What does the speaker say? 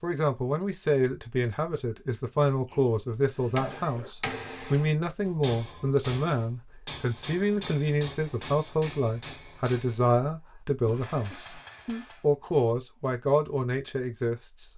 For example, when we say that to be inhabited is the final cause of this or that house, we mean nothing more than that a man, conceiving the conveniences of household life, had a desire to build a house. Or cause why God or nature exists,